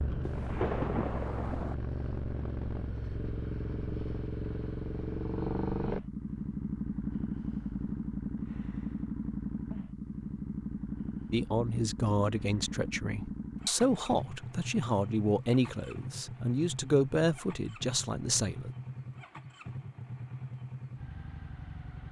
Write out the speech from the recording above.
Be on his guard against treachery. So hot that she hardly wore any clothes and used to go barefooted just like the sailors.